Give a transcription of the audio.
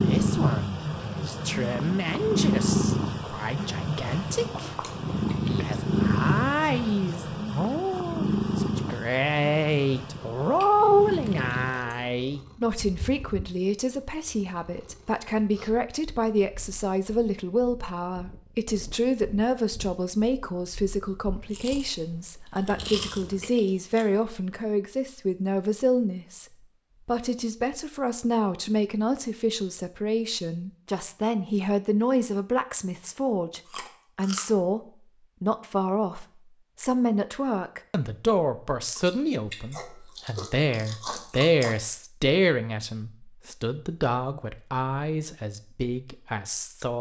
This one is tremendous, quite gigantic. It has eyes. Oh, such great rolling eyes. Not infrequently it is a petty habit that can be corrected by the exercise of a little willpower. It is true that nervous troubles may cause physical complications, and that physical disease very often coexists with nervous illness. But it is better for us now to make an artificial separation. Just then he heard the noise of a blacksmith's forge, and saw, not far off, some men at work. And the door burst suddenly open, and there, staring at him, stood the dog with eyes as big as saucers.